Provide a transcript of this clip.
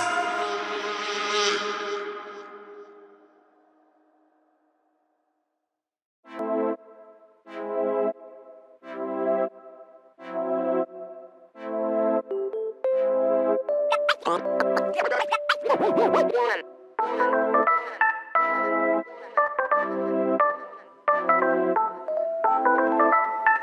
(no speech)